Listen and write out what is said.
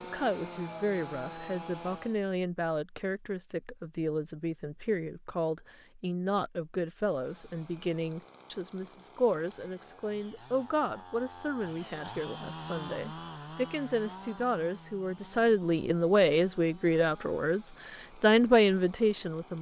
cut, which is very rough, has a bacchanalian ballad characteristic of the Elizabethan period, called "Ye Knot of Good Fellows," and beginning, was Mrs. Gore's, and exclaimed, "O God, what a sermon we had here last Sunday!" Dickens and his 2 daughters, who were decidedly in the way, as we agreed afterwards, dined by invitation with the